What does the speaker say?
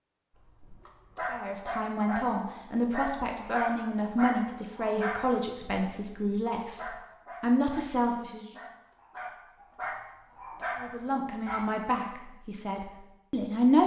As time went on and the prospect of earning enough money to defray her college expenses grew less. "I'm not as selfish as you. There's a lump coming on my back," he said. "I know